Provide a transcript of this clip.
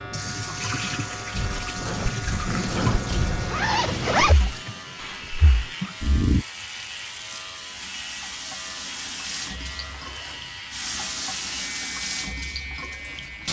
(no speech)